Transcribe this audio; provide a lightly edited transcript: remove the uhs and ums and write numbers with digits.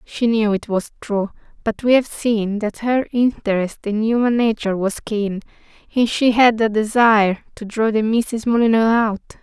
She knew it was true, but we have seen that her interest in human nature was keen, and she had a desire to draw the Mrs. Molyneux out.